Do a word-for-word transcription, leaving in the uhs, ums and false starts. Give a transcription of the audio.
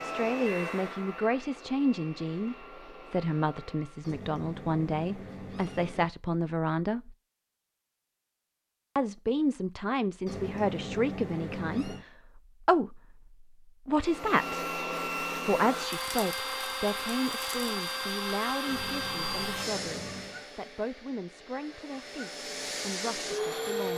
Australia is making the greatest change in Jean, said her mother to Missus MacDonald one day, as they sat upon the veranda. It has been some time since we heard a shriek of any kind. Oh, what is that? For as she spoke, there came a scream so loud and piercing from the shrubbery that both women sprang to their feet and rushed across the lawn.